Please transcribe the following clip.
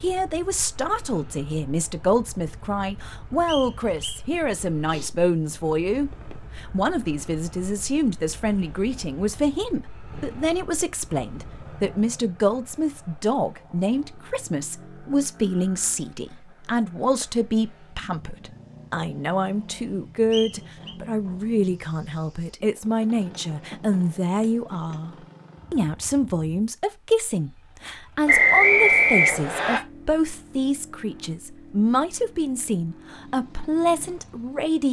Here they were startled to hear Mr. Goldsmith cry, "Well, Chris, here are some nice bones for you." One of these visitors assumed this friendly greeting was for him, but then it was explained that Mr. Goldsmith's dog, named Christmas, was feeling seedy and was to be pampered. I know I'm too good, but I really can't help it. It's my nature, and there you are. Out some volumes of kissing, and on the faces of both these creatures might have been seen a pleasant radiance